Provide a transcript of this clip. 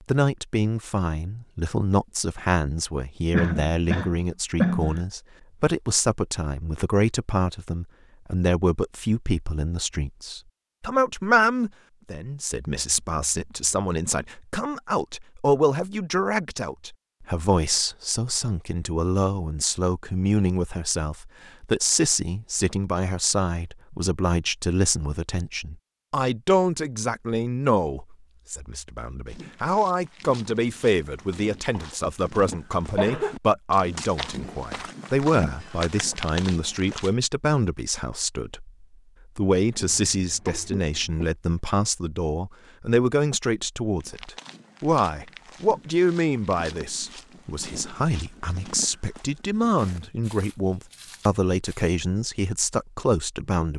The night being fine, little knots of hands were here and there lingering at street corners, but it was supper time with the greater part of them, and there were but few people in the streets. "Come out, ma'am!" then said Mrs. Sparsit to someone inside. "Come out, or we'll have you dragged out." Her voice so sunk into a low and slow communing with herself that Sissy, sitting by her side, was obliged to listen with attention. "I don't exactly know," said Mr. Bounderby, "how I come to be favoured with the attendance of the present company, but I don't inquire." They were, by this time, in the street where Mr. Bounderby's house stood. The way to Sissy's destination led them past the door, and they were going straight towards it. "Why, what do you mean by this?" was his highly unexpected demand in great warmth. On other late occasions he had stuck close to Bounderby.